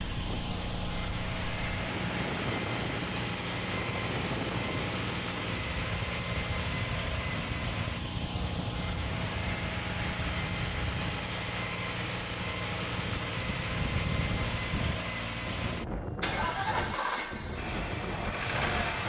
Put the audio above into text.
(no speech)